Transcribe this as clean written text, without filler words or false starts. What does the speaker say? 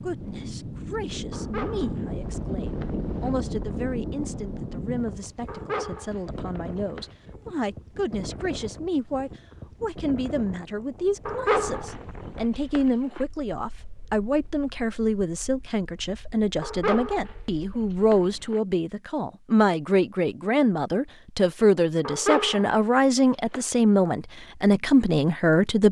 Goodness gracious me, I exclaimed, almost at the very instant that the rim of the spectacles had settled upon my nose. Why, goodness gracious me, what can be the matter with these glasses? And taking them quickly off, I wiped them carefully with a silk handkerchief and adjusted them again. He who rose to obey the call. My great-great-grandmother, to further the deception, arising at the same moment and accompanying her to the